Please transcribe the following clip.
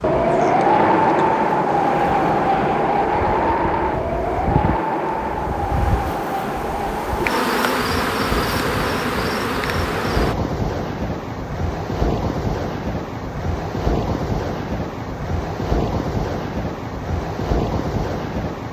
(no speech)